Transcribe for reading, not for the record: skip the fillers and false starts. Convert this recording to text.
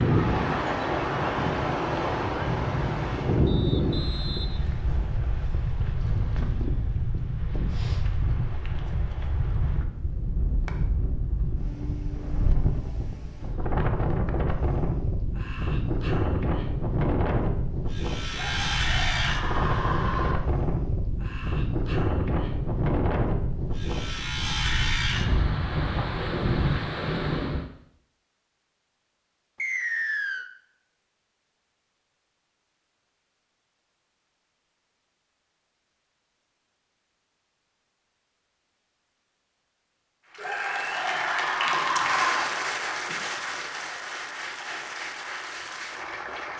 (no speech)